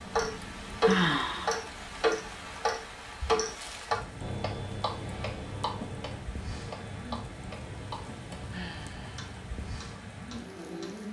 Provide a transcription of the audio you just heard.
(no speech)